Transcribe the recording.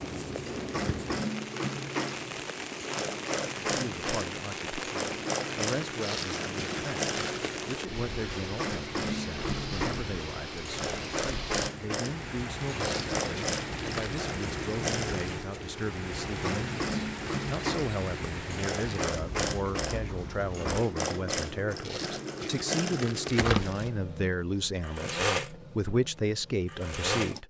The party occupied. The rest were out behind the fence, which it was their general custom to set whenever they arrived at a certain place. They then threw snowballs at them, and by this means drove them away without disturbing the sleeping Indians. Not so, however, with the mere visitor of, or casual traveler over, the western territories. They succeeded in stealing 9 of their loose animals, with which they escaped unperceived.